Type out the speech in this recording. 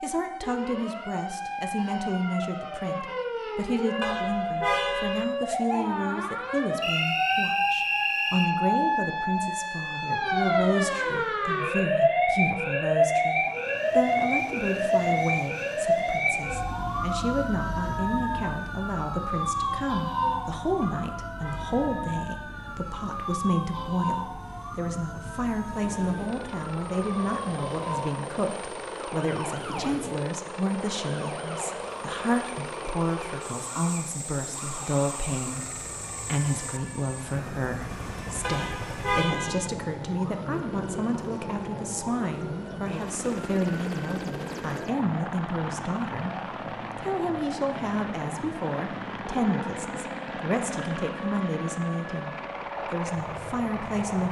His heart tugged in his breast as he mentally measured the print, but he did not linger, for now the feeling arose that he was being watched. On the grave of the prince's father grew a rose tree, a very beautiful rose tree. "Then I let the bird fly away," said the princess, and she would not on any account allow the prince to come. The whole night and the whole day the pot was made to boil. There was not a fireplace in the whole town where they did not know what was being cooked, whether it was at the chancellor's or at the shoemaker's. The heart of poor Freckles almost burst with dull pain, and his great love for her. Stay, it has just occurred to me that I want someone to look after the swine, for I have so very many of them. I am the emperor's daughter. Tell him he shall have, as before, 10 kisses. The rest he can take from my ladies in waiting. There is not a fireplace in the